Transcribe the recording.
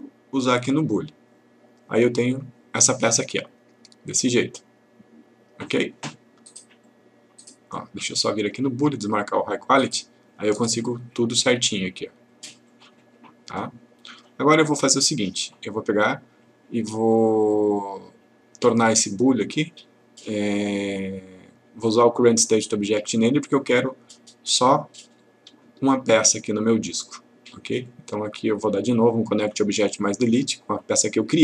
usar aqui no Boolean. Aí eu tenho essa peça aqui, ó, desse jeito. Ok? Ó, deixa eu só vir aqui no Boolean, desmarcar o High Quality, aí eu consigo tudo certinho aqui, ó. Tá? Agora eu vou fazer o seguinte, eu vou pegar e vou tornar esse Boolean aqui, vou usar o Current State do Object nele, porque eu quero só uma peça aqui no meu disco. Ok? Então aqui eu vou dar de novo um Connect Object mais Delete com a peça que eu criei.